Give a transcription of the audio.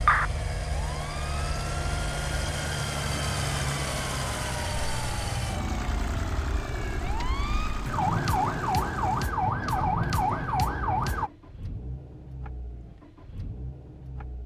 (no speech)